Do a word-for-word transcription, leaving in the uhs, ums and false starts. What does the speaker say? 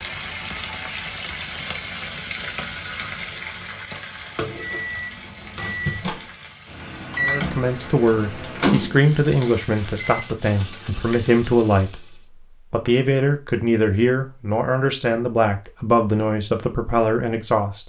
Ere commenced a word, he screamed to the Englishman to stop the thing and permit him to alight. But the aviator could neither hear nor understand the black above the noise of the propeller and exhaust.